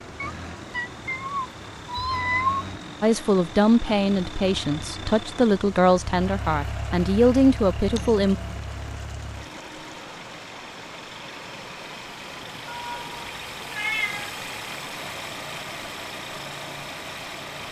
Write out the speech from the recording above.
Eyes full of dumb pain and patience touched the little girl's tender heart, and yielding to a pitiful impulse,